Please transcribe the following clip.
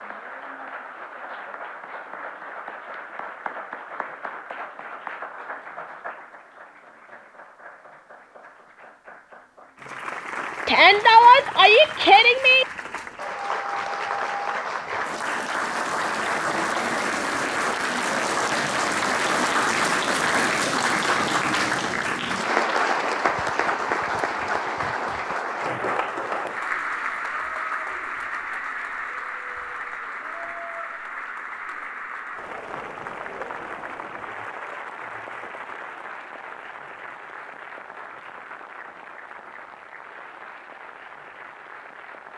$10? Are you kidding me?